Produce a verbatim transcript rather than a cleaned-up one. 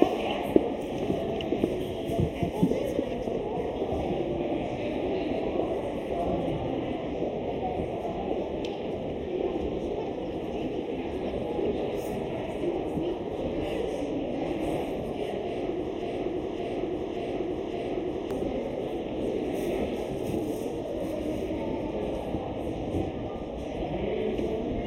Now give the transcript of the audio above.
(no speech)